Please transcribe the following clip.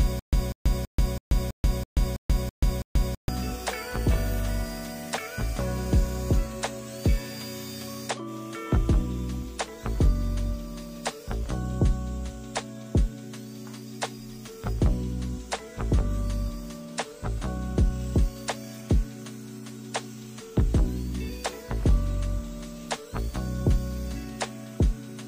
(no speech)